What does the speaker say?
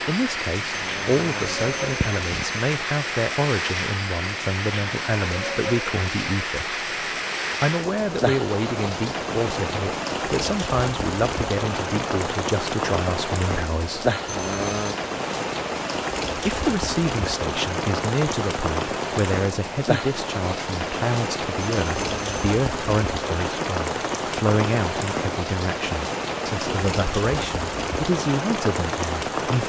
In this case, all of the so-called elements may have their origin in one fundamental element that we call the ether. I'm aware that we are wading in deep water here, but sometimes we love to get into deep water just to try our swimming powers. If the receiving station is near to the point where there is a heavy discharge from the clouds to the earth current is very strong, flowing out in every direction. Since of evaporation, it is lighter than air and